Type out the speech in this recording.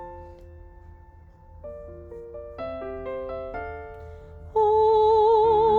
(no speech)